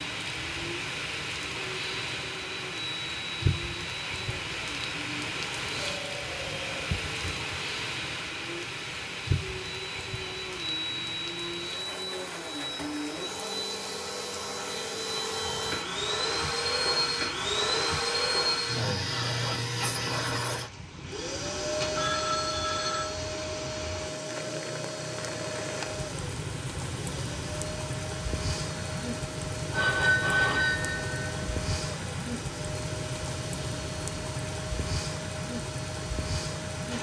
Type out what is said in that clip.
(no speech)